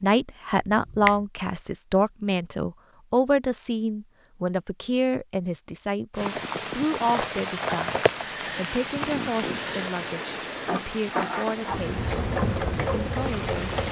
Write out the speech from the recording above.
Night had not long cast its dark mantle over the scene when the fakir and his disciples threw off their disguise, and taking their horses and luggage, appeared before the cage. The composer